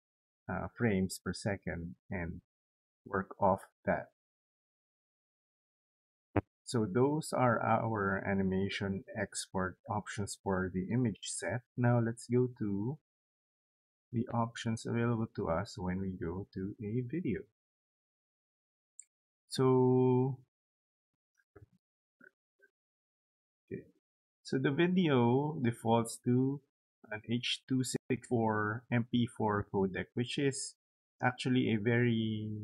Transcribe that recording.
frames per second and work off that. So those are our animation export options for the image set. Now let's go to the options available to us when we go to a video. So the video defaults to an H.264 MP4 codec, which is actually a very